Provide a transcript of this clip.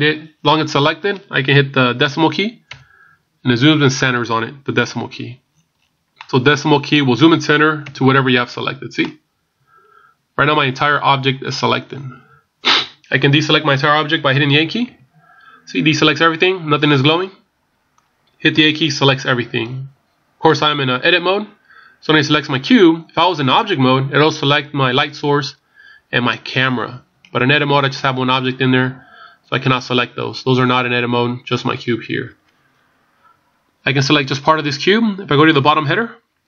As long as it's selected, I can hit the decimal key, and it zooms and centers on it, the decimal key. So decimal key will zoom and center to whatever you have selected. See? Right now my entire object is selected. I can deselect my entire object by hitting the A key. See, deselects everything, nothing is glowing. Hit the A key, selects everything. Of course, I'm in edit mode, so when it selects my cube, if I was in object mode, it'll select my light source and my camera. But in edit mode, I just have one object in there, so I cannot select those. Those are not in edit mode, just my cube here. I can select just part of this cube. If I go to the bottom header,